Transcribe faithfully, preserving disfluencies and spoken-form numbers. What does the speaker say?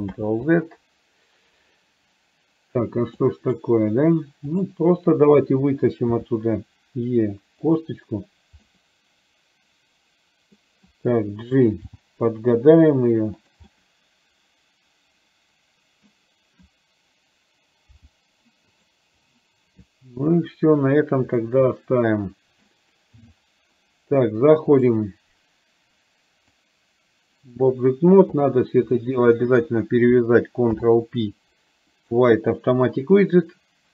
Ctrl Z. Так, а что ж такое, да? Ну, просто давайте вытащим оттуда E косточку. Так, G. Подгадаем ее. Ну и все, на этом тогда оставим. Так, заходим в Object Mode. Надо все это дело обязательно перевязать Ctrl P. White Automatic Widget.